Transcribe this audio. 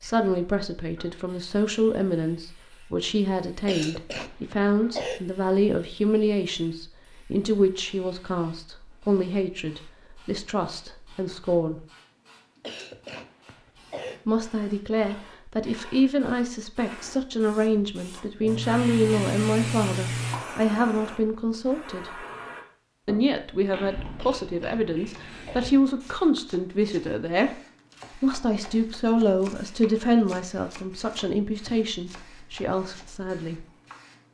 Suddenly precipitated from the social eminence which he had attained, he found in the valley of humiliations into which he was cast only hatred, distrust, and scorn. Must I declare that if even I suspect such an arrangement between Chandelino and my father, I have not been consulted? And yet we have had positive evidence that he was a constant visitor there. Must I stoop so low as to defend myself from such an imputation? She asked sadly.